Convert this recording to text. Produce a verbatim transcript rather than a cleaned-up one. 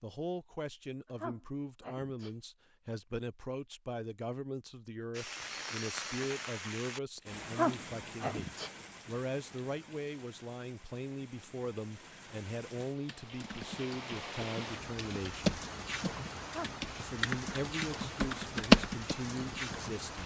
The whole question of improved armaments has been approached by the governments of the earth in a spirit of nervous and unreflecting hate, whereas the right way was lying plainly before them and had only to be pursued with calm determination, from whom every excuse for his continued existence